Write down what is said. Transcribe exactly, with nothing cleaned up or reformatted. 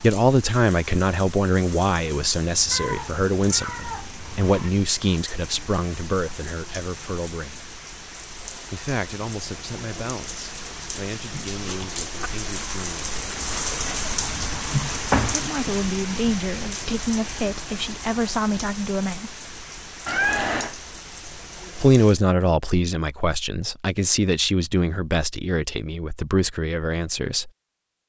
Yet all the time I could not help wondering why it was so necessary for her to win something, and what new schemes could have sprung to birth in her ever-fertile brain. In fact, it almost upset my balance. I entered the game rooms with an angry feeling of guilt. I thought Martha would be in danger of taking a fit if she ever saw me talking to a man. Felina was not at all pleased at my questions. I could see that she was doing her best to irritate me with the brusquerie of her answers.